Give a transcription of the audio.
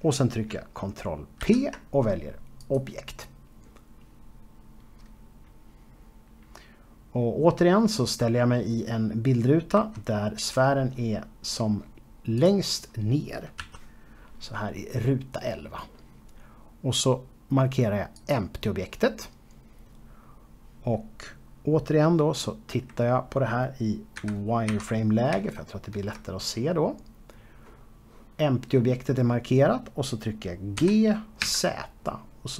och sen trycker jag Ctrl P och väljer objekt. Och återigen så ställer jag mig i en bildruta där sfären är som längst ner. Så här i ruta 11. Och så markerar jag Empty-objektet. Och återigen då så tittar jag på det här i wireframe-läge för jag tror att det blir lättare att se då. Empty-objektet är markerat och så trycker jag GZ och så